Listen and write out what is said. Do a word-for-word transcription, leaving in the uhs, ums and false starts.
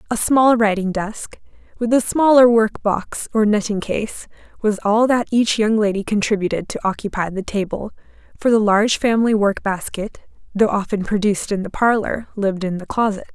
A small writing desk, with a smaller work box or knitting case, was all that each young lady contributed to occupy the table, for the large family work basket, though often produced in the parlor, lived in the closet.